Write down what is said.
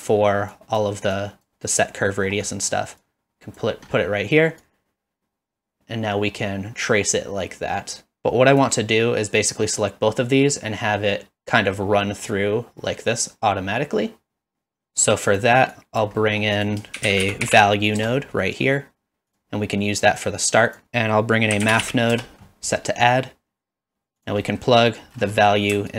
for all of the set curve radius and stuff. Can put it right here. And now we can trace it like that. But what I want to do is basically select both of these and have it kind of run through like this automatically. So for that, I'll bring in a value node right here, and we can use that for the start. And I'll bring in a math node set to add, and we can plug the value